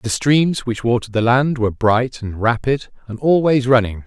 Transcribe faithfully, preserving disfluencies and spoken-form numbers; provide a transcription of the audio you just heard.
The streams which watered the land were bright and rapid and always running.